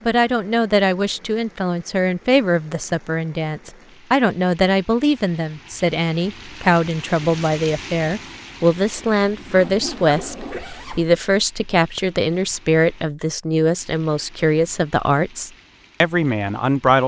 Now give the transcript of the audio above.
But I don't know that I wish to influence her in favor of the supper and dance. I don't know that I believe in them, said Annie, cowed and troubled by the affair. Will this land furthest west be the first to capture the inner spirit of this newest and most curious of the arts? Every man, unbridled